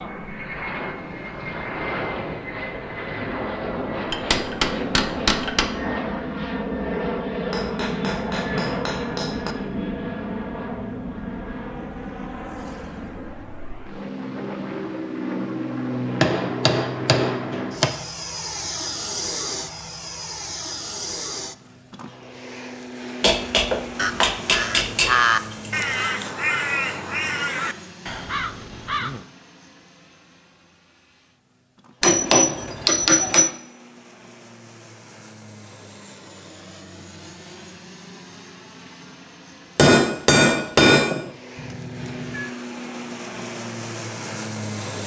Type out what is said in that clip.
(no speech)